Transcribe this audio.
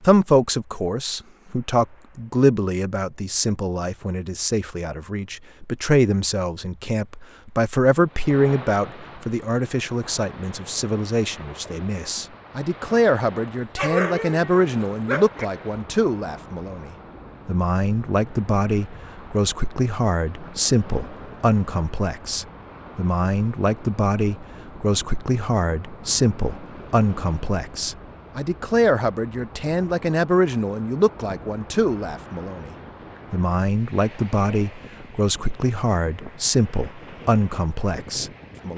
Some folks, of course, who talk glibly about the simple life when it is safely out of reach, betray themselves in camp by forever peering about for the artificial excitements of civilization which they miss. "I declare, Hubbard, you're tanned like an aboriginal, and you look like one, too," laughed Maloney. The mind, like the body, grows quickly hard, simple, uncomplex. The mind, like the body, grows quickly hard, simple, uncomplex. "I declare, Hubbard, you're tanned like an aboriginal, and you look like one, too," laughed Maloney. The mind, like the body, grows quickly hard, simple, uncomplex.